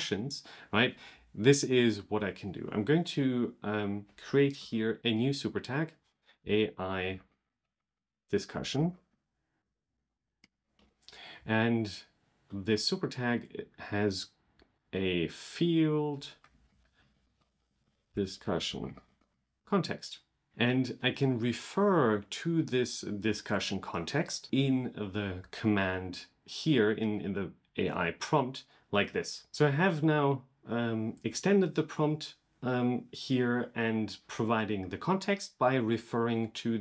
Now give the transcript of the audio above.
actions, right? This is what I can do. I'm going to create here a new super tag, AI discussion. And this super tag has a field discussion context. And I can refer to this discussion context in the command here in the AI prompt like this. So I have now extended the prompt here and providing the context by referring to